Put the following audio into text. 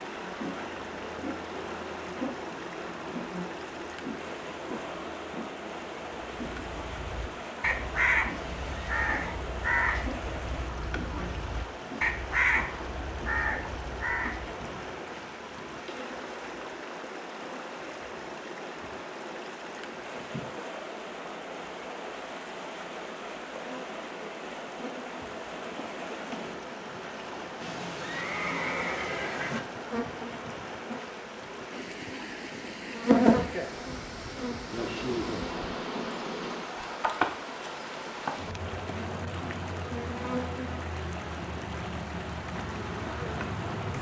(no speech)